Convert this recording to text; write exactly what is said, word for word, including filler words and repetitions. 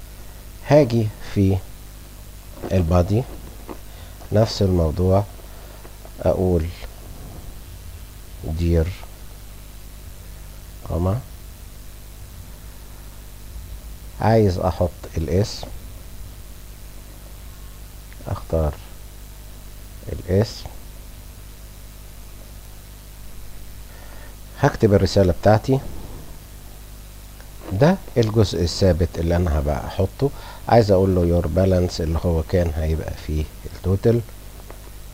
هاجي في البادي نفس الموضوع، اقول دير قمع، عايز احط الاسم، اختار الاسم، هكتب الرسالة بتاعتي. ده الجزء الثابت اللي انا هبقى احطه. عايز اقول له your balance اللي هو كان هيبقى فيه التوتال،